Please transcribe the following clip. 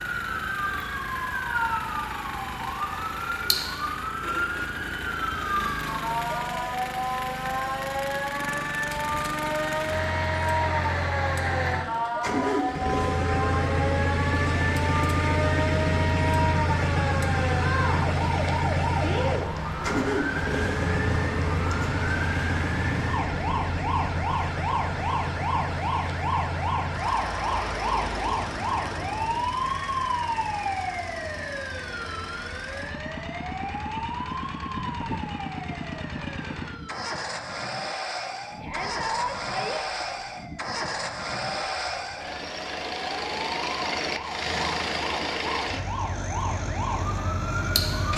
(no speech)